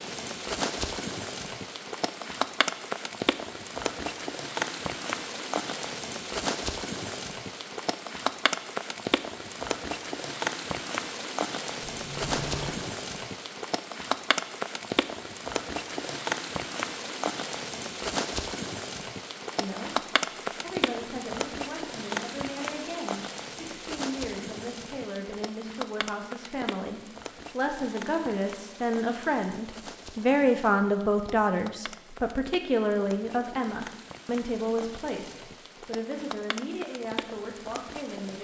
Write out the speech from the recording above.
You know, everybody says at least once may never marry again. 16 years had Miss Taylor been in Mr. Woodhouse's family, less as a governess than a friend, very fond of both daughters, but particularly of Emma. The dining table was placed, but a visitor immediately afterwards walked in and made